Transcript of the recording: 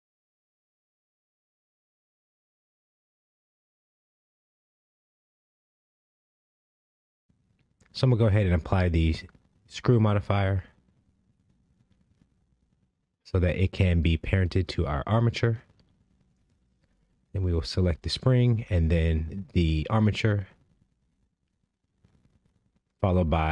So I'm going to go ahead and apply the screw modifier so that it can be parented to our armature. Then we will select the spring and then the armature, followed by